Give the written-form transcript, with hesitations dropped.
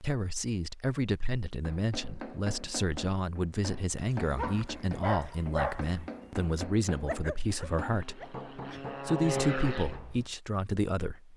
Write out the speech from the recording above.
Terror seized every dependent in the mansion, lest Sir John would visit his anger on each and all in like manner than was reasonable for the peace of her heart. So these two people, each drawn to the other,